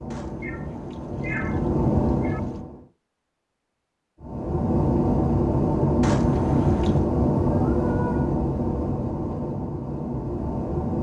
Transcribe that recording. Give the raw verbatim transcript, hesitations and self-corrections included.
(no speech)